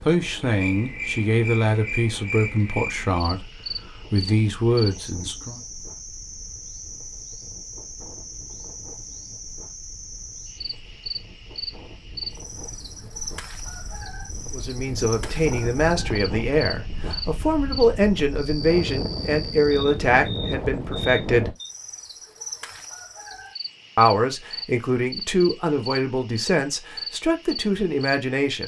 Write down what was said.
Post saying, she gave the lad a piece of broken potsherd with these words inscribed. Was a means of obtaining the mastery of the air. A formidable engine of invasion and aerial attack had been perfected. Hours, including 2 unavoidable descents, struck the Teuton imagination.